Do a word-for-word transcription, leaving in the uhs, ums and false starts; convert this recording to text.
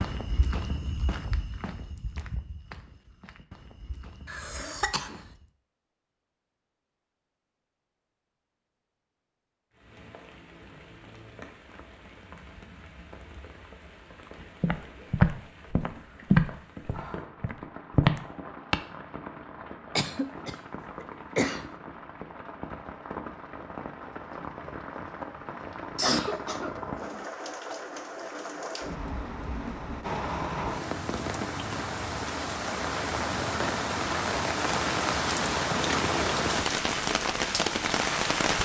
(no speech)